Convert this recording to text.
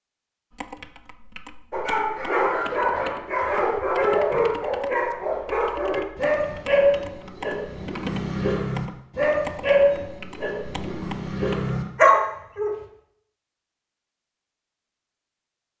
(no speech)